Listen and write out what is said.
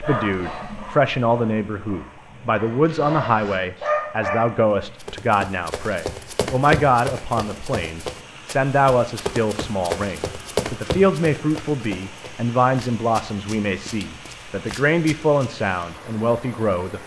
The dude, fresh in all the neighborhood, by the woods on the highway, as thou goest, to God now pray. O my God, upon the plains, send thou us a still small rain, that the fields may fruitful be, and vines and blossoms we may see, that the grain be full and sound, and wealthy grow the